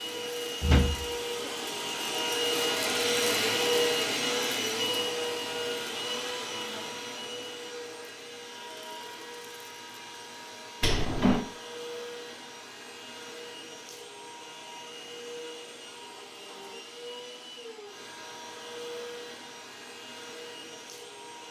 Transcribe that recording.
(no speech)